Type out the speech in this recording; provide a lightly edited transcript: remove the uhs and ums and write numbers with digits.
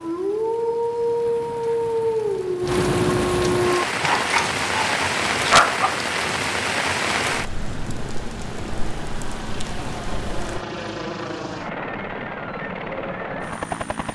(no speech)